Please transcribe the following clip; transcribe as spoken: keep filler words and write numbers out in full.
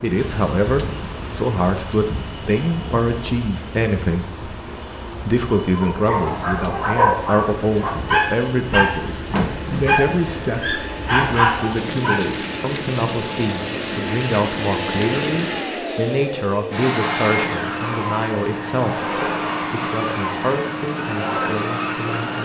It is, however, so hard to attain or achieve anything. Difficulties and troubles without end are opposed to every purpose, and at every step, hindrances accumulate from cannot proceed. To bring out more clearly the nature of this assertion from denial itself, it does need further to explain